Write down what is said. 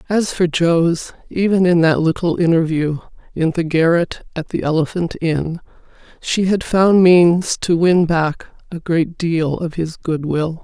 As for Joe's, even in that little interview in the garret at the Elephant Inn, she had found means to win back a great deal of his goodwill.